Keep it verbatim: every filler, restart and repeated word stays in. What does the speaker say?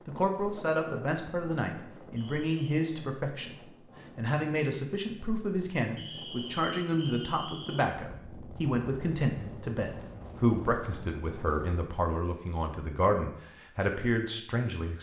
The corporal sat up the best part of the night in bringing his to perfection, and having made a sufficient proof of his cannon, with charging them to the top with tobacco, he went with contentment to bed. Who breakfasted with her in the parlour looking on to the garden, had appeared strangely